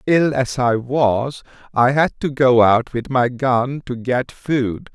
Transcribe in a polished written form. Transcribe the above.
Ill as I was, I had to go out with my gun to get food.